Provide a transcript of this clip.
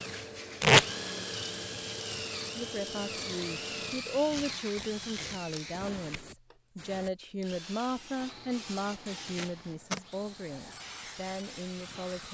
The repartee with all the children from Charlie downwards. Janet humoured Martha, and Martha humoured Mrs Orgreave. Than in the solitary